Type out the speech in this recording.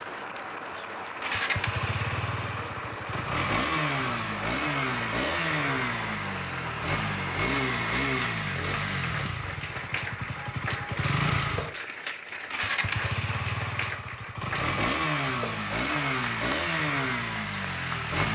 (no speech)